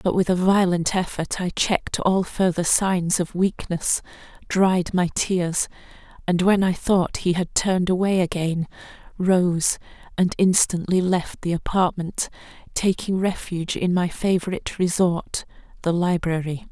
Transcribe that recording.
but with a violent effort I checked all further signs of weakness, dried my tears, and when I thought he had turned away again, rose and instantly left the apartment, taking refuge in my favourite resort, the library.